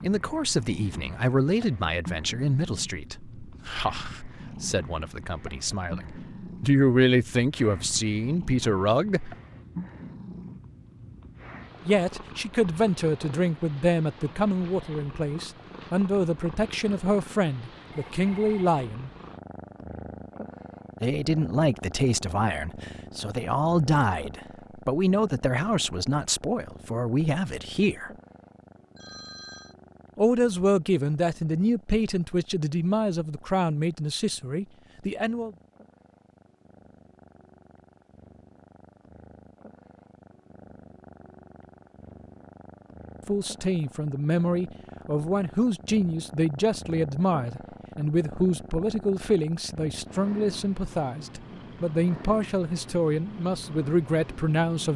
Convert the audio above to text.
In the course of the evening, I related my adventure in Middle Street. "Ha," said one of the company, smiling. "Do you really think you have seen Peter Rugg?" Yet she could venture to drink with them at the common watering place, under the protection of her friend, the kingly lion. They didn't like the taste of iron, so they all died. But we know that their house was not spoiled, for we have it here. Orders were given that in the near patent which the demise of the crown made necessary, the annual... full stain from the memory of one whose genius they justly admired, and with whose political feelings they strongly sympathized. But the impartial historian must with regret pronounce of